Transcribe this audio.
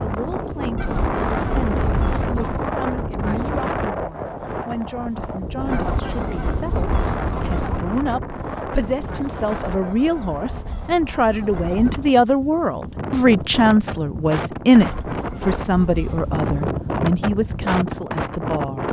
The little plaintive defendant was promised in the Wars when Jaundice and Jaundice should be settled, has grown up, possessed himself of a real horse, and trotted away into the other world. Every chancellor was in it for somebody or other when he was counsel at the bar.